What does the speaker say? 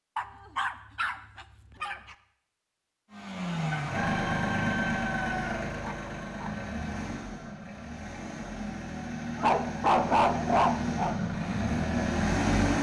(no speech)